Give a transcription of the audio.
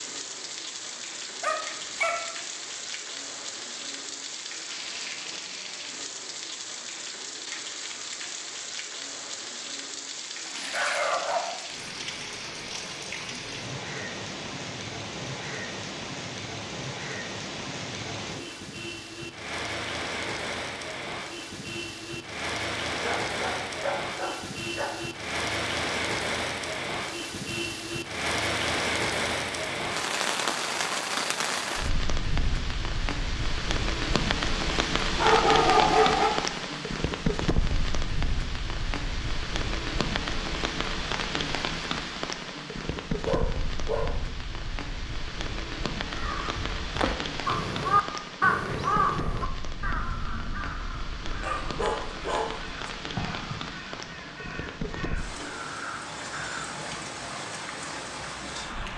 (no speech)